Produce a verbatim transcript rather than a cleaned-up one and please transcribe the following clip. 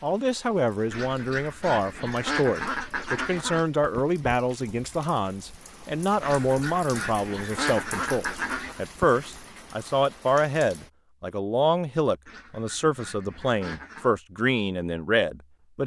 All this, however, is wandering afar from my story, which concerns our early battles against the Hans, and not our more modern problems of self-control. At first, I saw it far ahead, like a long hillock on the surface of the plain, first green and then red. But